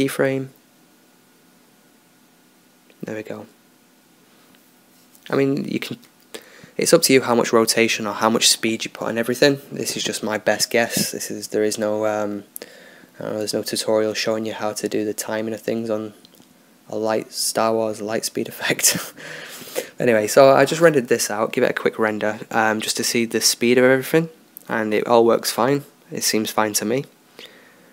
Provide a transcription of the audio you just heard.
keyframe. There we go. I mean, you can. It's up to you how much rotation or how much speed you put on everything. This is just my best guess. There is no there's no tutorial showing you how to do the timing of things on a Star Wars light speed effect. Anyway, so I just rendered this out, give it a quick render, just to see the speed of everything, and it all works fine. It seems fine to me.